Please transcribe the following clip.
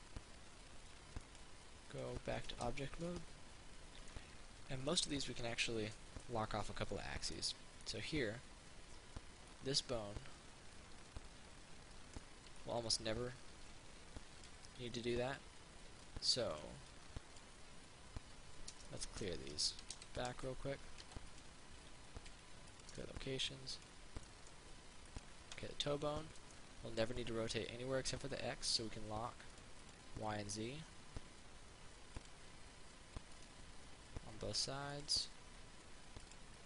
Go back to object mode. And most of these we can actually lock off a couple of axes. So here, this bone will almost never need to do that. So let's clear these back real quick. Clear locations. Okay, the toe bone will never need to rotate anywhere except for the X, so we can lock Y and Z on both sides.